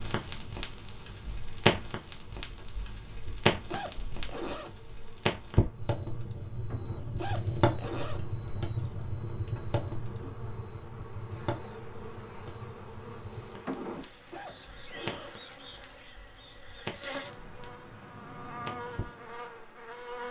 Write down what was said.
(no speech)